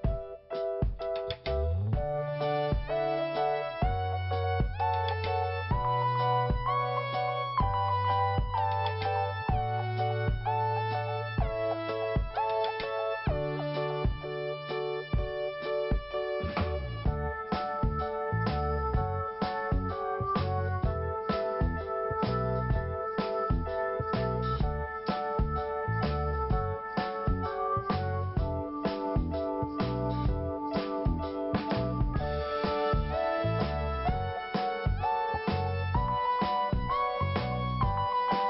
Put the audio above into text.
(no speech)